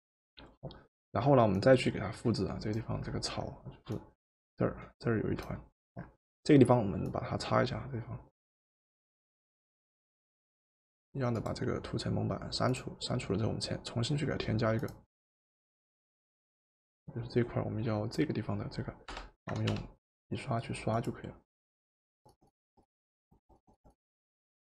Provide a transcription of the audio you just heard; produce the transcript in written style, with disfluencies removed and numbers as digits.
然后呢，我们再去给它复制啊，这个地方这个槽就是这儿有一团，这个地方我们把它擦一下，这地方一样的把这个图层蒙版删除了之后，我们重新去给它添加一个，就是这块我们要这个地方的这个，我们用笔刷去刷就可以了。